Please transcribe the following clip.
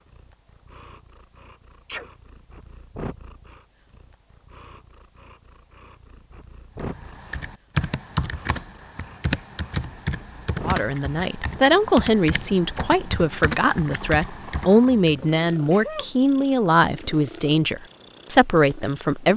In the night, that Uncle Henry seemed quite to have forgotten the threat only made Nan more keenly alive to his danger. Separate them from every